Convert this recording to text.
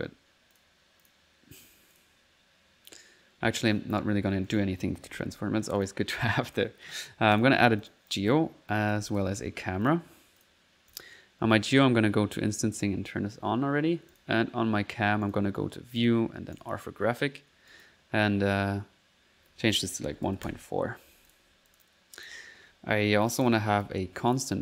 But actually, I'm not really going to do anything to transform. It's always good to have there. I'm going to add a geo as well as a camera. On my geo, I'm going to go to instancing and turn this on already. And on my cam, I'm going to go to view and then orthographic and change this to like 1.4. I also want to have a constant